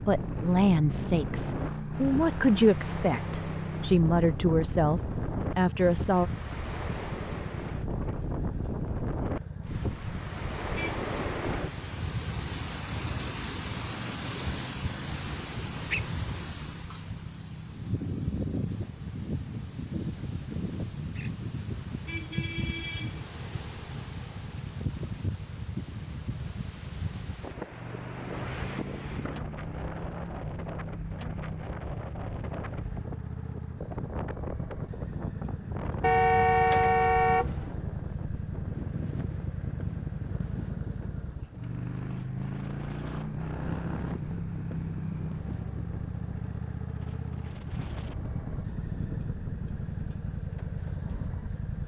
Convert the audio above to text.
But land's sakes, what could you expect? She muttered to herself, after a sorrow.